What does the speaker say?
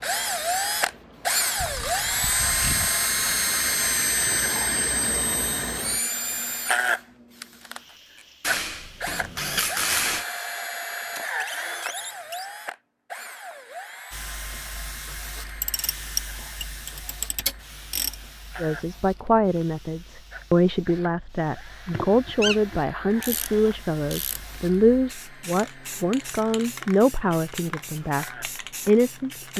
Roses by quieter methods. Boy should be laughed at and cold-shouldered by 100 foolish fellows, then lose what, once gone, no power can give them back. Innocence,